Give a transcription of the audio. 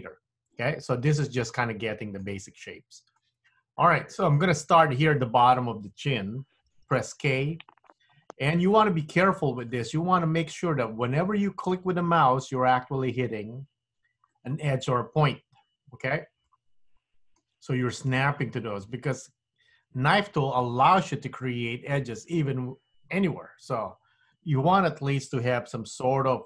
Okay, so this is just kind of getting the basic shapes. All right, so I'm going to start here at the bottom of the chin. Press K. And you want to be careful with this. You want to make sure that whenever you click with the mouse, you're actually hitting an edge or a point. Okay? So you're snapping to those, because knife tool allows you to create edges even anywhere. So you want at least to have some sort of